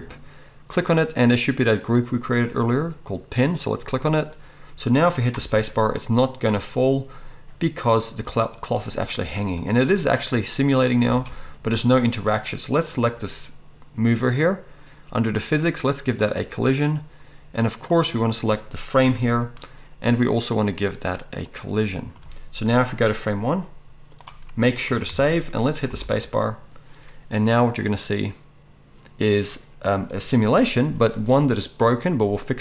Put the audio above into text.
Click on it and it should be that group we created earlier called pin. So let's click on it. So now if we hit the spacebar, it's not going to fall because the cloth is actually hanging, and it is actually simulating now, but there's no interaction. So let's select this mover here. Under the physics, let's give that a collision. And of course we want to select the frame here, and we also want to give that a collision. So now if we go to frame 1, make sure to save, and let's hit the spacebar. And now what you're going to see is a simulation, but one that is broken, but we'll fix